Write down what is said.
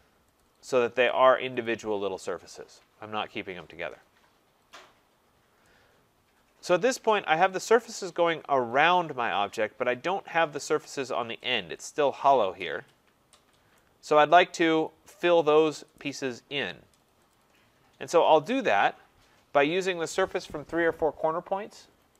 so that they are individual little surfaces. I'm not keeping them together. So at this point, I have the surfaces going around my object, but I don't have the surfaces on the end. It's still hollow here. So I'd like to fill those pieces in. And so I'll do that by using the surface from 3 or 4 corner points